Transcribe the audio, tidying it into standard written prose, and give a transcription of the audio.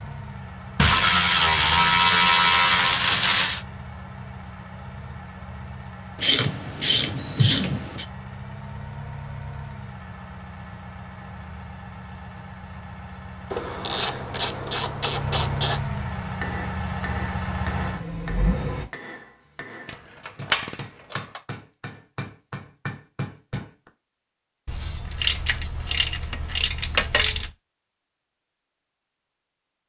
(no speech)